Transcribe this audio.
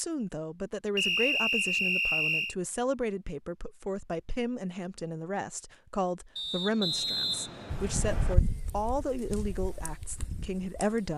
soon, though, but that there was a great opposition in the Parliament to a celebrated paper put forth by Pym and Hampden and the rest, called the Remonstrance, which set forth all the illegal acts the king had ever done